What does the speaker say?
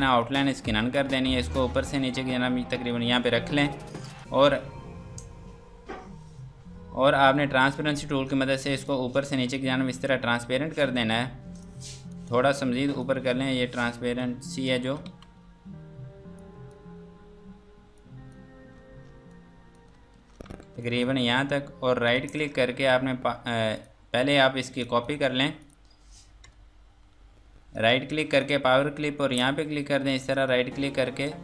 Outline इसकी none कर देनी है। इसको ऊपर से नीचे की जनाब तकरीबन यहाँ पे रख लें और आपने ट्रांसपेरेंसी टूल की मदद से इसको ऊपर से नीचे की जानिब इस तरह ट्रांसपेरेंट कर देना है। थोड़ा सा मज़ीद ऊपर कर लें, ये ट्रांसपेरेंसी है जो तकरीबन यहाँ तक, और राइट क्लिक करके आपने पहले आप इसकी कॉपी कर लें। राइट क्लिक करके पावर क्लिप और यहाँ पे क्लिक कर दें इस तरह राइट क्लिक करके